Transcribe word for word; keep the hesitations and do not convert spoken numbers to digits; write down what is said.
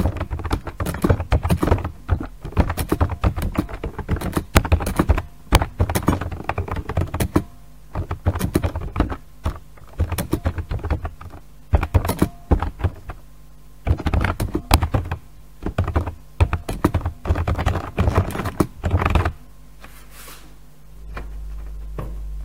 (no speech)